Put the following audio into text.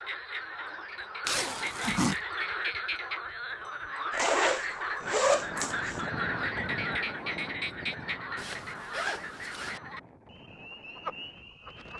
(no speech)